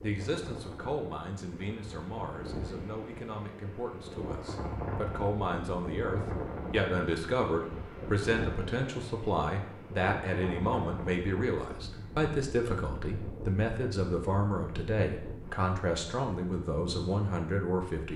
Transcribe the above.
The existence of coal mines in Venus or Mars is of no economic importance to us, but coal mines on the Earth, yet undiscovered, present a potential supply that at any moment may be realized. Despite this difficulty, the methods of the farmer of today contrast strongly with those of 100 or 50